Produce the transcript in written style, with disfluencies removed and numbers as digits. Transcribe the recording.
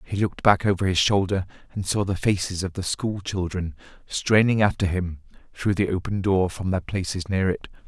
He looked back over his shoulder and saw the faces of the school children straining after him through the open door from their places near it.